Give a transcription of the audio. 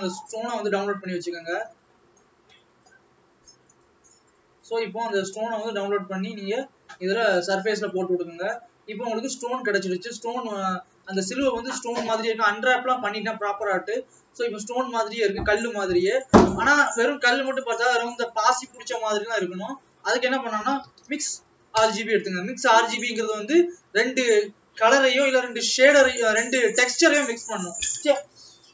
ஸ்டோனை வந்து டவுன்லோட் பண்ணி வச்சுக்கோங்க. ஸோ இப்போ அந்த ஸ்டோனை வந்து டவுன்லோட் பண்ணி நீங்கள் இதில் சர்ஃபேஸில் போட்டு விடுங்க. இப்போ உங்களுக்கு ஸ்டோன் கிடச்சிருச்சு. ஸ்டோன் அந்த சிலுவை வந்து ஸ்டோன் மாதிரியே இருக்கு. அன்ராப்லாம் பண்ணிட்டேன் ப்ராப்பராட்டு. ஸோ இப்போ ஸ்டோன் மாதிரியே இருக்கு, கல் மாதிரியே. ஆனால் வெறும் கல் மட்டும் பார்த்தா இந்த பாசி பிடிச்ச மாதிரி தான் இருக்கணும். அதுக்கு என்ன பண்ணோம்னா மிக்ஸ் ஆர்ஜிபி எடுத்துங்க. மிக்ஸ் ஆர்ஜிபிங்கிறது வந்து 2 கலரையும் இல்லை 2 ஷேடரையும் 2 டெக்ஸ்டரையும் மிக்ஸ் பண்ணும்.